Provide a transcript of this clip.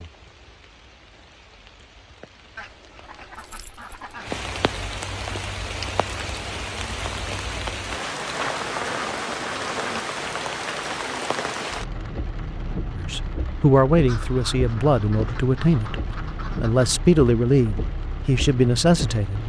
Who are wading through a sea of blood in order to attain it. Unless speedily relieved, he should be necessitated